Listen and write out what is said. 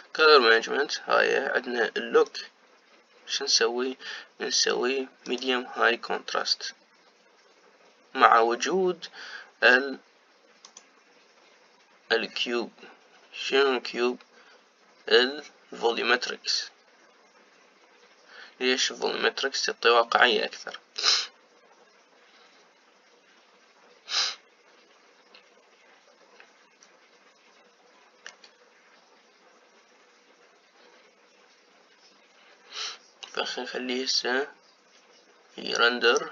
color management. هاي عندنا اللوك شو نسوي؟ نسوي medium high contrast مع وجود الكيوب. شنو الكيوب؟ الفوليومتريكس. ليش الفوليومتريكس؟ تعطي واقعية أكثر. فخليه هسه يرندر